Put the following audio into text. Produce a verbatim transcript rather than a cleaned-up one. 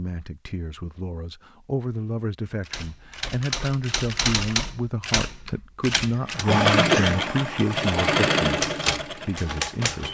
romantic tears with Laura's over the lover's defection, and had found herself dealing with a heart that could not rise to an appreciation of affliction because its interest